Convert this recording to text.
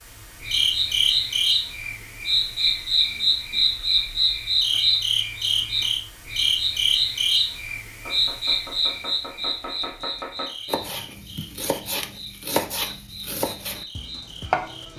(no speech)